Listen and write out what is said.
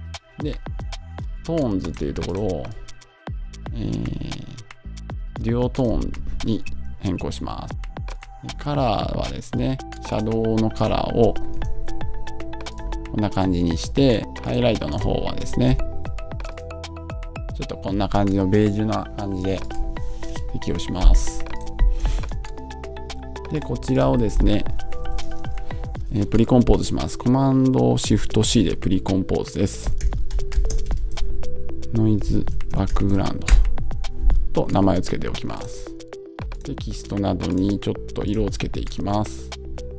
で、トーンズっていうところを、デュオトーンに変更します。カラーはですね、シャドウのカラーをこんな感じにして、ハイライトの方はですね、ちょっとこんな感じのベージュな感じで適用します。で、こちらをですね、プリコンポーズします。コマンドシフト C でプリコンポーズです。ノイズバックグラウンドと名前を付けておきます。テキストなどにちょっと色をつけていきます。